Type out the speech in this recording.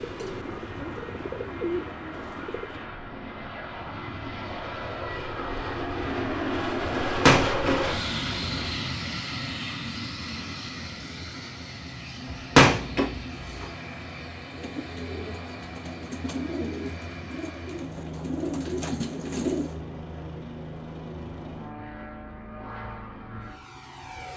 (no speech)